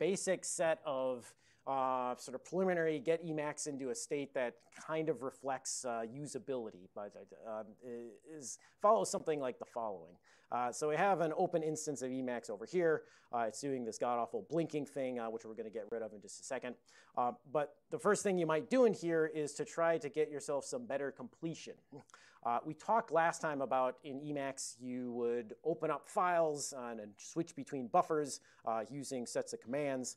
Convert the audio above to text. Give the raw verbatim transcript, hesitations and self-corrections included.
basic set of uh, sort of preliminary get Emacs into a state that kind of reflects uh, usability, but uh, is, follows something like the following. Uh, so we have an open instance of Emacs over here. Uh, it's doing this god-awful blinking thing, uh, which we're going to get rid of in just a second. Uh, but the first thing you might do in here is to try to get yourself some better completion. Uh, we talked last time about in Emacs you would open up files uh, and switch between buffers uh, using sets of commands.